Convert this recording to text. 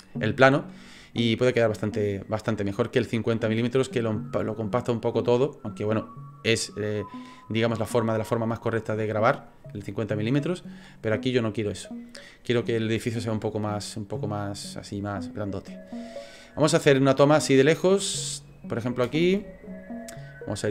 el plano y puede quedar bastante mejor que el 50 mm, que lo compacta un poco todo, aunque bueno, es digamos la forma más correcta de grabar, el 50 mm, pero aquí yo no quiero eso. Quiero que el edificio sea un poco más así, más grandote. Vamos a hacer una toma así de lejos, por ejemplo aquí. Vamos a ir